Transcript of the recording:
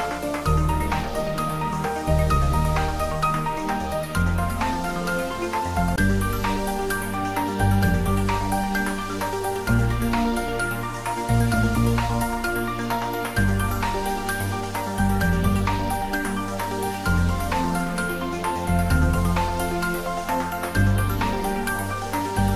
(no speech)